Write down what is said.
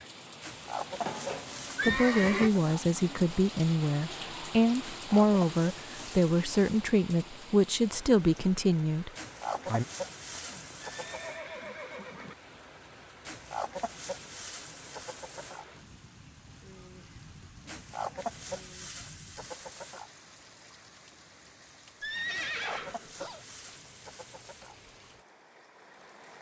The burgher he was as he could be anywhere, and, moreover, there were certain treatment which should still be continued.